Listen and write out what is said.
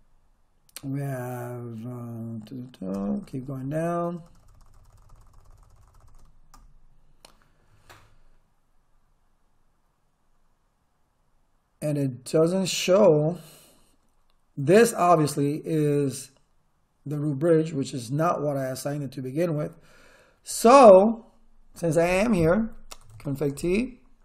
We have, keep going down. And it doesn't show. This obviously is the root bridge, which is not what I assigned it to begin with. So, since I am here, config T,